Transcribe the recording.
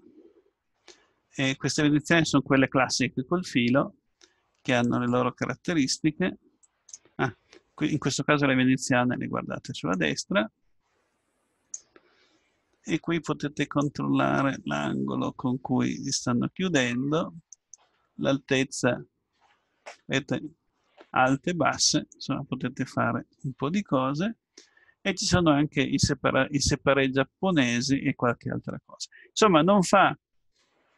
E queste mediazioni sono quelle classiche col filo, che hanno le loro caratteristiche. In questo caso le mediazioni le guardate sulla destra. E qui potete controllare l'angolo con cui li stanno chiudendo, l'altezza, vedete, alte e basse, insomma potete fare un po' di cose. E ci sono anche i separé giapponesi e qualche altra cosa. Insomma, non fa